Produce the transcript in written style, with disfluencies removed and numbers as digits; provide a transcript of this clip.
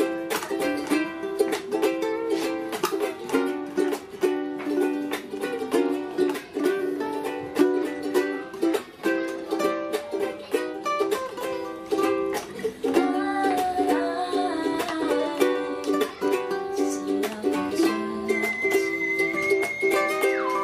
(no speech)